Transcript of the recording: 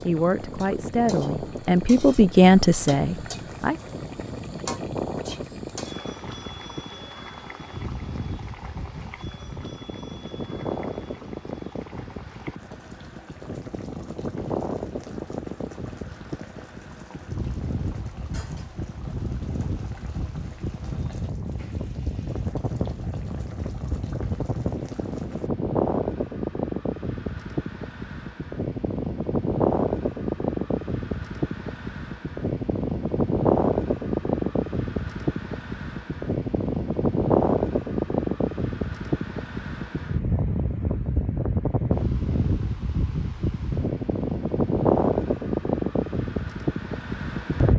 He worked quite steadily, and people began to say,